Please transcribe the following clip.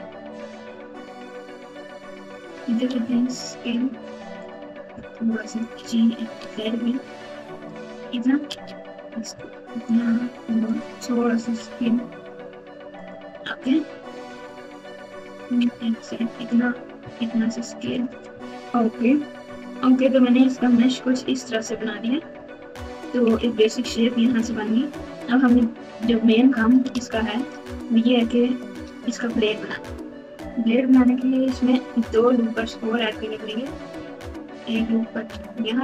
Either remains in was G and Z में इतना थोड़ा सा स्पिन ओके इतना सा स्केल ओके तो मैंने इसका मैश कुछ इस तरह से बना दिया। तो एक बेसिक शेप यहाँ से बन गई। अब हमें जो मेन काम इसका है वो ये है कि इसका ब्लेड बनाने के लिए इसमें 2 लूपर्स और ऐड करने पड़ेंगे। एक लूपर यहाँ